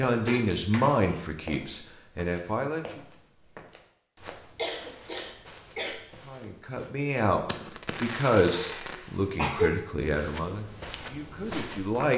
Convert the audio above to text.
Undine is mine for keeps. And if I let you try and cut me out, because, looking critically at her mother, you could if you like.